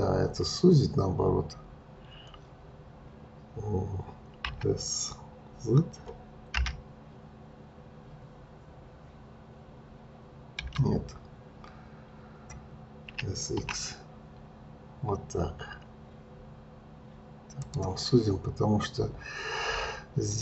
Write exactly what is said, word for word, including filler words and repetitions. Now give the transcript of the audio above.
А это сузить наоборот. S, Z. Нет. эс икс. Вот так. Так, нам сузим, потому что здесь